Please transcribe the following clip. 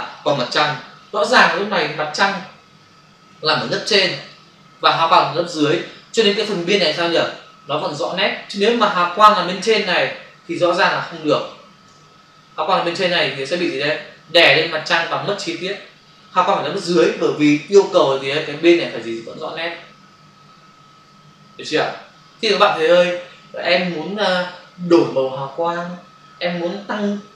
vào mặt trăng. Rõ ràng lúc này mặt trăng nằm ở lớp trên và hào quang ở lớp dưới, cho nên cái phần biên này sao nhỉ? Nó còn rõ nét. Chứ nếu mà hào quang ở bên trên này thì rõ ràng là không được. Hào quang ở bên trên này thì sẽ bị gì đấy? Đè lên mặt trăng và mất chi tiết. Hào quang ở lớp dưới, bởi vì yêu cầu thì cái bên này phải gì vẫn rõ nét. Được chưa? Thì các bạn thấy ơi, em muốn đổi màu hào quang, em muốn tăng